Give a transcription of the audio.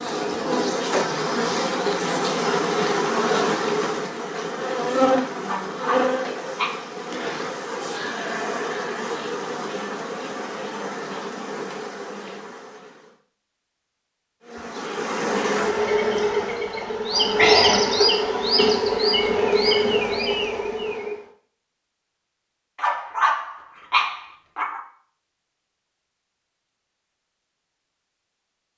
(no speech)